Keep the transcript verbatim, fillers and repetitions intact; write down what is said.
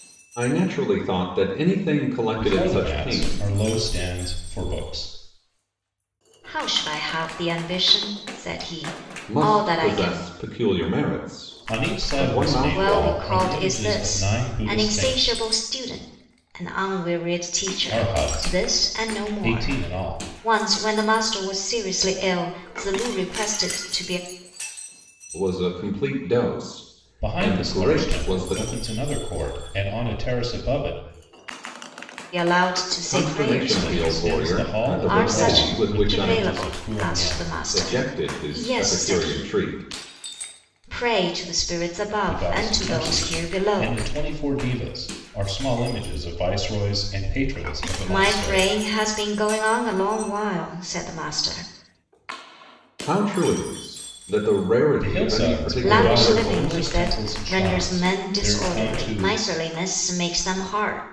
I naturally thought that anything collected in such paint are low stands for books. How should I have the ambition, said he, must all that I can peculiar merits. On each side was well be called is this, an insatiable student, an unwearied teacher, this and no more. Eighteen in all. Once, when the master was seriously ill, Zilu requested to be a... was a complete dose. Behind this large temple was the opens another court, and on a terrace above it, be allowed to say prayers. The hall are such with which available, asked the master. Subjected his yes, Epicurean treat. Pray to the spirits above and to those here below. And the twenty-four divas are small images of viceroys and patrons of the My praying has been going on a long while, said the master. How true it is that the rarity of any particular lavish living, he said, renders men disorderly. Miserliness makes them hard.